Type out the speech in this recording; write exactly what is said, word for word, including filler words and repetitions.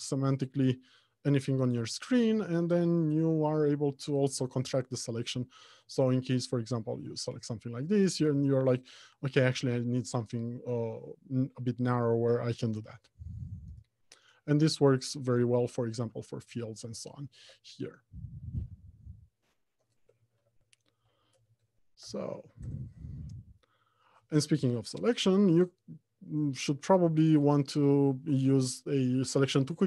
semantically anything on your screen, and then you are able to also contract the selection. So in case, for example, you select something like this, you're, and you're like, okay, actually I need something uh, a bit narrower, I can do that. And this works very well, for example, for fields and so on here. So, and speaking of selection, you should probably want to use a selection to quick